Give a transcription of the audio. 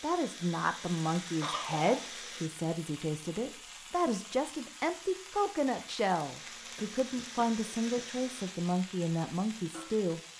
"That is not the monkey's head," he said as he tasted it. "That is just an empty coconut shell." He couldn't find a single trace of the monkey in that monkey stew.